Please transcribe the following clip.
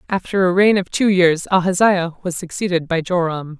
After a reign of 2 years, Ahaziah was succeeded by Joram.